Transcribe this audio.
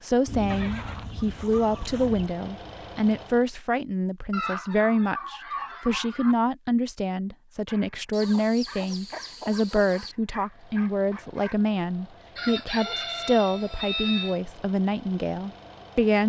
So saying, he flew up to the window, and at first frightened the princess very much, for she could not understand such an extraordinary thing as a bird who talked in words like a man, yet kept still the piping voice of a nightingale.